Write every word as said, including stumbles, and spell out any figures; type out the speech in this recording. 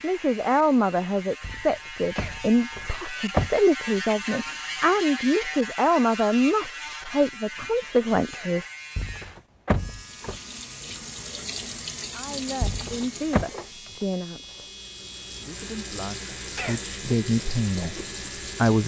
Missus Ellmother has accepted impossibilities of me, and Missus Ellmother must take the consequences. I nursed in fever, she announced. Lucid and flushed, which gave me pain. I was